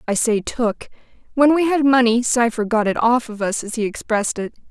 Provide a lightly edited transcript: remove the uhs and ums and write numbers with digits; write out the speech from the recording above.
I say took. When we had money, Cypher got it off of us, as he expressed it.